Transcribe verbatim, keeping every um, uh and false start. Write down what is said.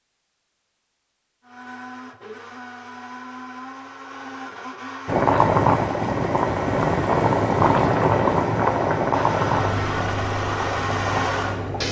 (no speech)